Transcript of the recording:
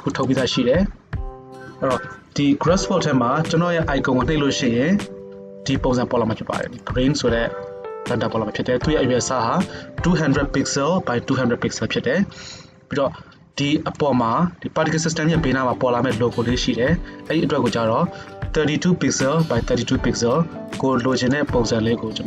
ခုထုတ်ပြီးသားရှိတယ်အဲ့တော့ဒီ Graphspot ထဲမှာကျွန်တော်ရဲ့ icon ကိုနှိပ်လို့ရှိရင်ဒီပုံစံပေါ်လာမှာဖြစ်ပါတယ် green ဆိုတဲ့ render ပေါ်လာမှာဖြစ်တယ်သူရဲ့အရွယ်အစားဟာ200 pixel by 200 pixel ဖြစ်တယ်ပြီးတော့ဒီအပေါ်မှာဒီ particle system ရဲ့ဘေးနားမှာပေါ်လာမဲ့ logo လေးရှိတယ်အဲ့ဒီအတွက်ကိုကြတော့32 pixel by 32 pixel ကိုလိုချင်တဲ့ပုံစံလေးကို